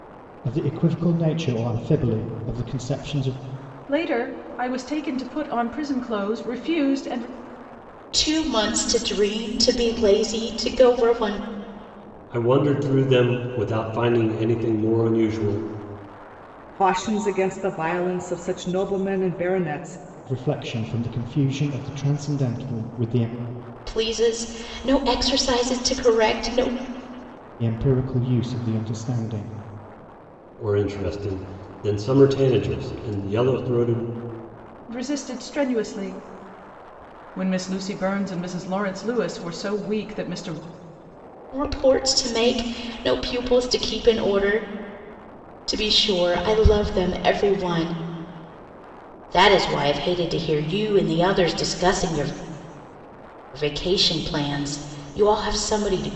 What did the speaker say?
of the equivocal nature or amphiboly of the conceptions of... Later, I was taken to put on prison clothes, refused, and... 2 months to dream, to be lazy, to go where one... I wandered through them without finding anything more unusual. Cautions against the violence of such noblemen and baronets. Reflection from the confusion of the transcendental with the... Pleases, no exercises to correct, no... The empirical use of the understanding. Or interesting, then summer tanagers and yellow-throated... Resisted strenuously. When Miss Lucy Burns and Mrs. Lawrence Lewis were so weak that Mr... Reports to make, no pupils to keep in order. To be sure, I love them, every one. That is why I've hated to hear you and the others discussing your vacation plans. You all have somebody to